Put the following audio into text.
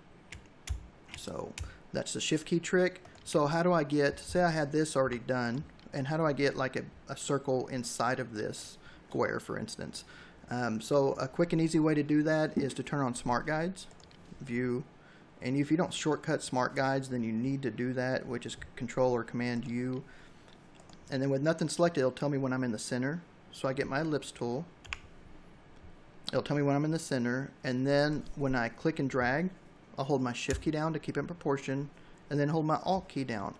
So that's the shift key trick. So how do I get, say I had this already done, and how do I get like a circle inside of this square, for instance? So a quick and easy way to do that is to turn on Smart Guides, View, and if you don't shortcut Smart Guides, then you need to do that, which is Control or Command U. And then with nothing selected, it'll tell me when I'm in the center. So I get my ellipse tool, it'll tell me when I'm in the center, and then when I click and drag, I'll hold my shift key down to keep it in proportion, and then hold my alt key down.